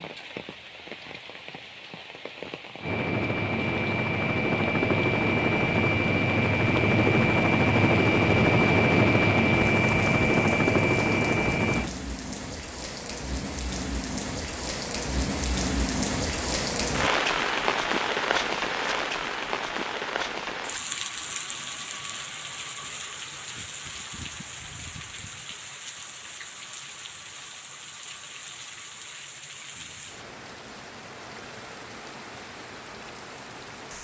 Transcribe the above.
(no speech)